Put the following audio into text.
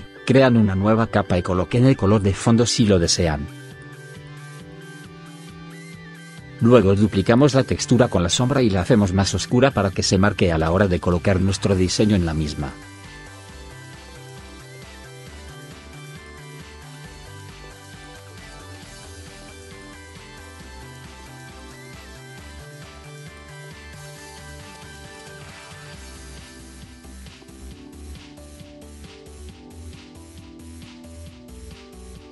Crean una nueva capa y coloquen el color de fondo si lo desean. Luego duplicamos la textura con la sombra y la hacemos más oscura para que se marque a la hora de colocar nuestro diseño en la misma.